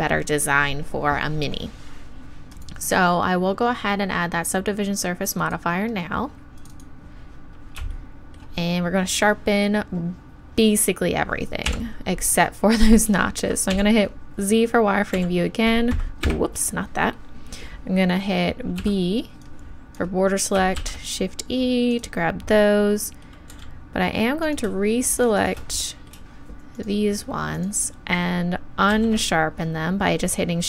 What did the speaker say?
better design for a Mini. So I will go ahead and add that subdivision surface modifier now. And we're going to sharpen basically everything except for those notches. So I'm going to hit Z for wireframe view again. Whoops, not that. I'm going to hit B for border select, Shift E to grab those. But I am going to reselect these ones and unsharpen them by just hitting